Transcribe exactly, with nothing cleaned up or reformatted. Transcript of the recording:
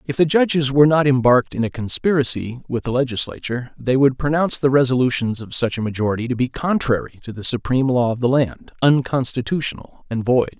If the judges were not embarked in a conspiracy with the legislature, they would pronounce the resolutions of such a majority to be contrary to the supreme law of the land, unconstitutional, and void.